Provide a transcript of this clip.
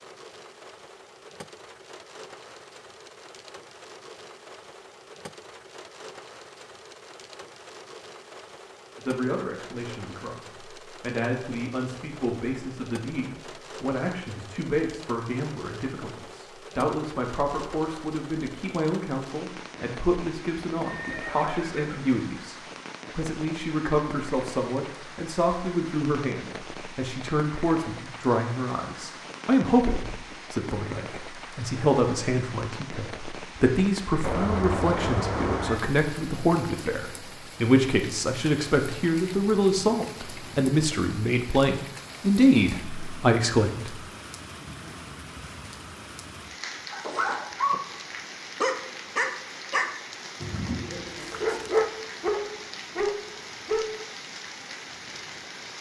As every other explanation is corrupt, and as to the unspeakable basis of the deed, one action is too base for a gambler in difficulties. Doubtless my proper course would have been to keep my own counsel and put Miss Gibson on with cautious ambiguities. Presently she recovered herself somewhat and softly withdrew her hand as she turned towards me, drying her eyes. "I am hoping," said Thorndyke, as he held out his hand for my teacup, "that these profound reflections of yours are connected with the Hornby affair, in which case I should expect to hear that the riddle is solved and the mystery made plain." "Indeed," I exclaimed.